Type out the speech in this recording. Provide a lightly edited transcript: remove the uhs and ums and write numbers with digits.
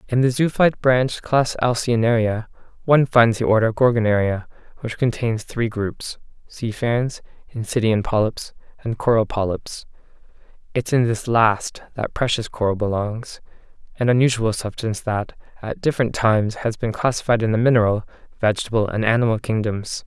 In the zoophyte branch class Alcyonaria, one finds the order Gorgonaria, which contains 3 groups: sea ferns, Insidian polyps, and coral polyps. It's in this last that precious coral belongs, an unusual substance that, at different times, has been classified in the mineral, vegetable, and animal kingdoms.